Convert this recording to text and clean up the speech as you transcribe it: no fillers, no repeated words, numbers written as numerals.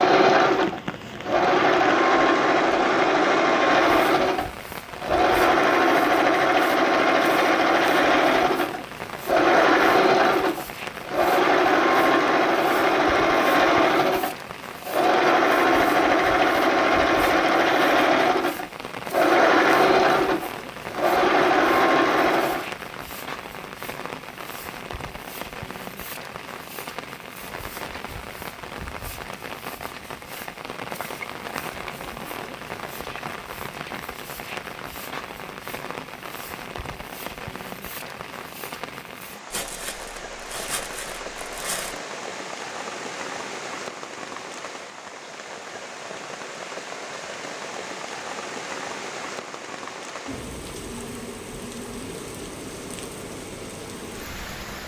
(no speech)